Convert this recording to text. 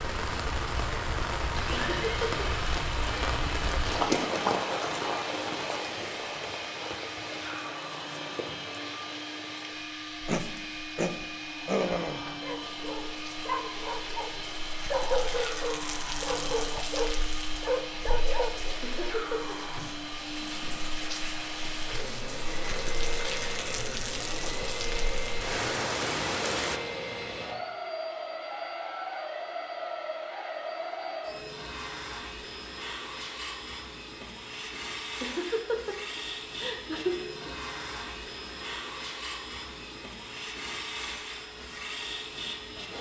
(no speech)